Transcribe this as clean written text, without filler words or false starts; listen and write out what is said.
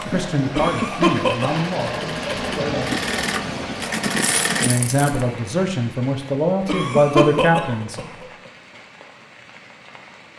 Christian party an example of desertion from which the loyalty of Bud's other captains